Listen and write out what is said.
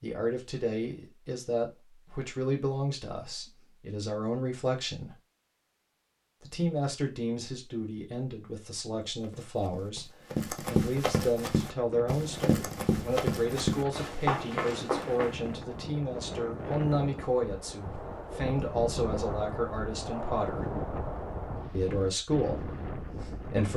The art of today is that which really belongs to us. It is our own reflection. The tea master deems his duty ended with the selection of the flowers and leaves them to tell their own story. One of the greatest schools of painting owes its origin to the tea master Honnami Koyatsu, famed also as a lacquer artist and potter. Theodora School. And